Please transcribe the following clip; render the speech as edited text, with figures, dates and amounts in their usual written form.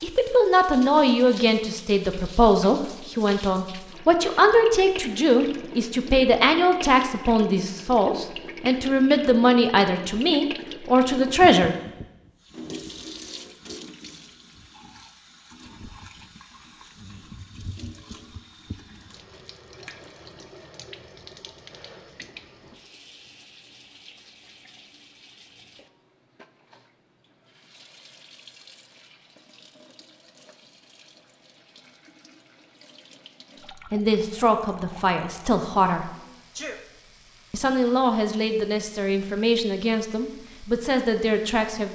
"If it will not annoy you again to state the proposal," he went on, "what you undertake to do is to pay the annual tax upon these souls, and to remit the money either to me or to the treasury." And they struck up the fire still hotter. "True. My son-in-law has laid the necessary information against them, but says that their tracks have